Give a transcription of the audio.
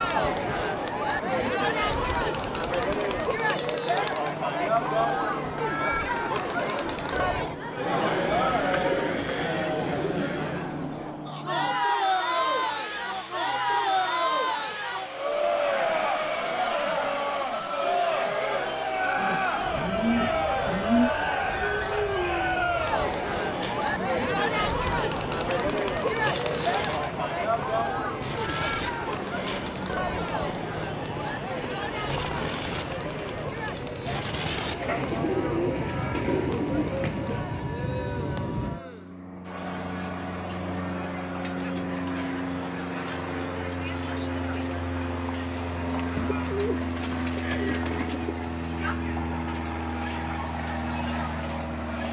(no speech)